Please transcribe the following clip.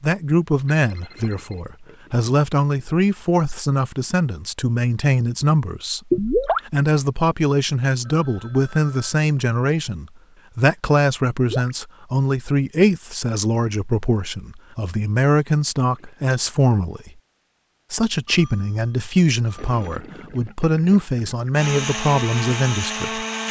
That group of men, therefore, has left only 3/4 enough descendants to maintain its numbers. And as the population has doubled within the same generation, that class represents only 3/8 as large a proportion of the American stock as formerly. Such a cheapening and diffusion of power would put a new face on many of the problems of industry.